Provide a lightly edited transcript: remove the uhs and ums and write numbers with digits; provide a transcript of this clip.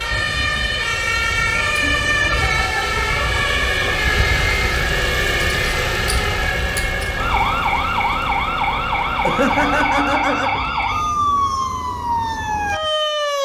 (no speech)